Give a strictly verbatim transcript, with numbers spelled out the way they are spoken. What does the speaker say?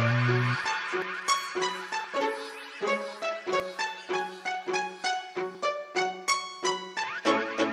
(no speech)